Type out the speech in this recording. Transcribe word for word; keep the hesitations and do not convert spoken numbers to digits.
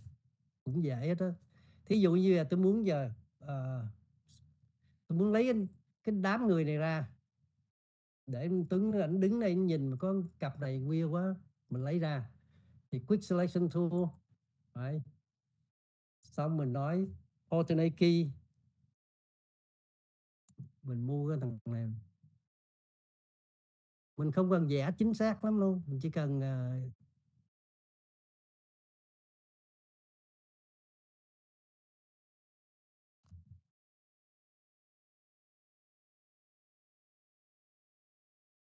Cũng dễ hết á. Thí dụ như là tôi muốn giờ, ờ, tôi muốn lấy cái cái đám người này ra để anh Tuấn ảnh đứng đây nhìn mà có cặp này weird quá, mình lấy ra thì quick selection tool, right. Xong mình nói alternate key, mình mua cái thằng này, mình không cần vẽ chính xác lắm luôn, mình chỉ cần uh,